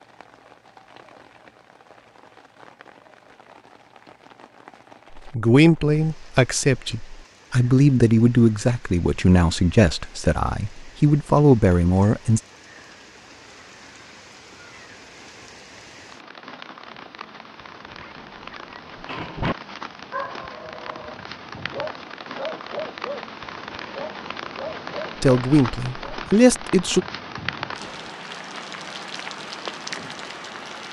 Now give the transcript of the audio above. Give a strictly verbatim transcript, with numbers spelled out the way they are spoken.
Gwynplaine accepted. "I believe that he would do exactly what you now suggest," said I. "He would follow Barrymore and..." tell Gwynplaine, lest it should...